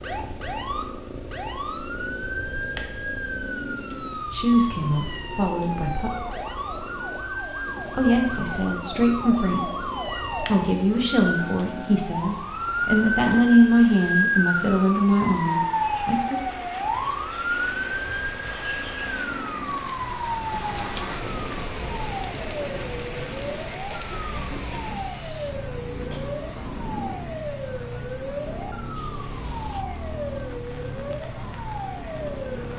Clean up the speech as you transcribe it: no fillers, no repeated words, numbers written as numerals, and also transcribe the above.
Shoes came up, followed by Puck. "Oh yes," I says, "straight from France. I'll give you a shilling for it," he says, and with that money in my hand and my fiddle under my arm, I spoke.